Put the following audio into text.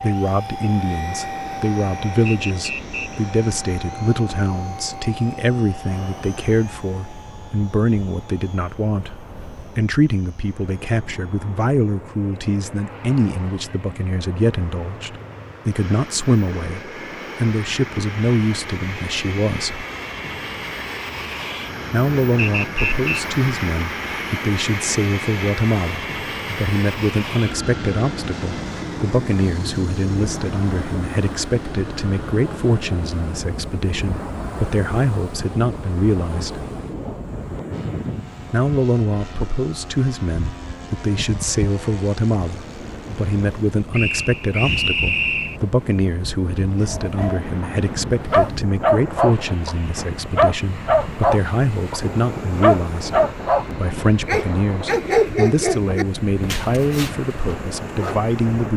They robbed Indians. They robbed villages. They devastated little towns, taking everything that they cared for and burning what they did not want, and treating the people they captured with viler cruelties than any in which the buccaneers had yet indulged. They could not swim away, and their ship was of no use to them as she was. Now Le Lonrot proposed to his men that they should sail for Guatemala, but he met with an unexpected obstacle. The buccaneers who had enlisted under him had expected to make great fortunes in this expedition, but their high hopes had not been realized. Now Le Lonrot proposed to his men that they should sail for Guatemala, but he met with an unexpected obstacle. The buccaneers who had enlisted under him had expected to make great fortunes in this expedition, but their high hopes had not been realized by French buccaneers, and this delay was made entirely for the purpose of dividing the